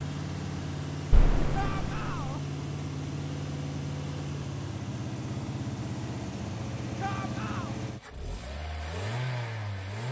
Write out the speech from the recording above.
(no speech)